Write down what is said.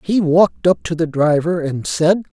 He walked up to the driver and said,